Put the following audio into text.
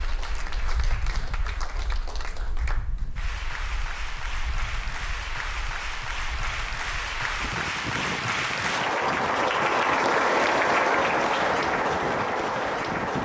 (no speech)